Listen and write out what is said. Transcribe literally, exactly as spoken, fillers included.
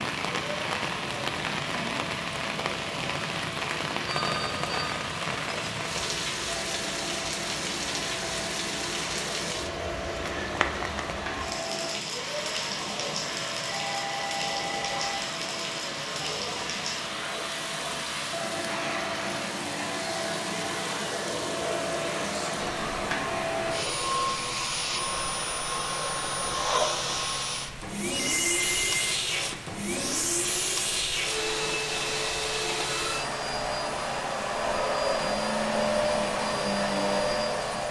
(no speech)